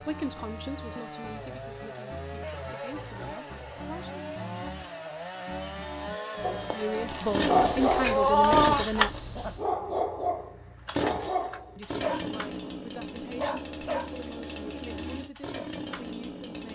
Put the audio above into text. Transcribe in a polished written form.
Wiccan's conscience was not uneasy because he had used a few tricks against the woman. Furious ball, entangled in the meshes of a net. Due to rush away, with that impatience and careful emotion which makes one of the differences between youth and